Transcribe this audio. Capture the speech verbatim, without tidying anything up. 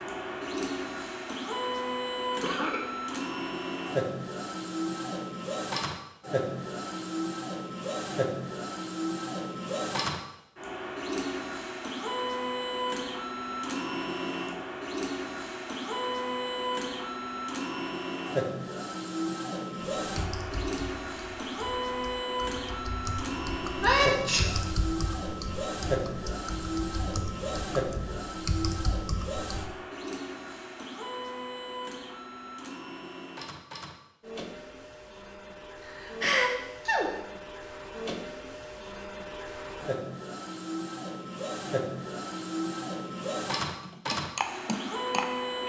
(no speech)